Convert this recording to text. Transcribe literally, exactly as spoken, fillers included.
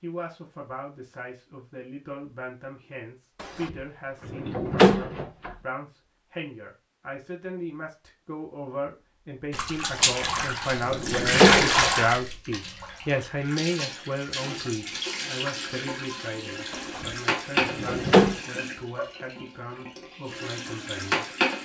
He was of about the size of the little bantam hens Peter had seen in Farmer Brown's henyard. "I certainly must go over and pay him a call and find out where Mrs. Grouse is. Yes, I may as well own to it." I was terribly frightened, but my first thought was as to what had become of my companion.